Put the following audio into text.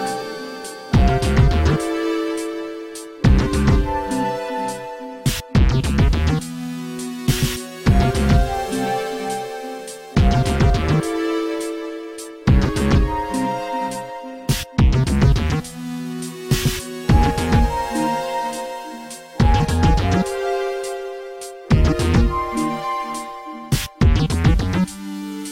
(no speech)